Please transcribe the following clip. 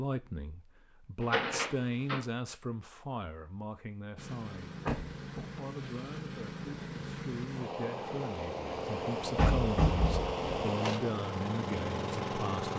lightning, black stains as from fire marking their side, while the ground about it is strewn with dead fern needles and heaps of columns fallen down in the gales of past